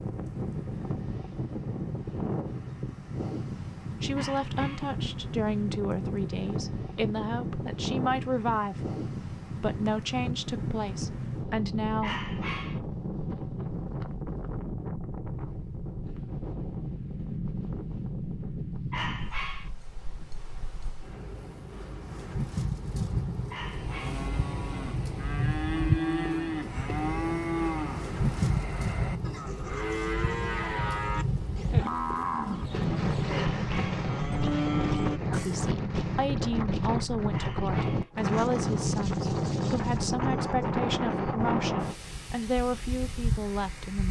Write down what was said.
She was left untouched during 2 or 3 days, in the hope that she might revive, but no change took place, and now... Ayudin also went to court, as well as his sons, who had some expectation of promotion, and there were few people left in the